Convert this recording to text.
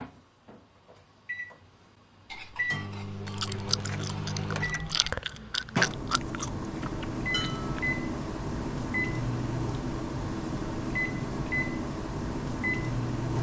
(no speech)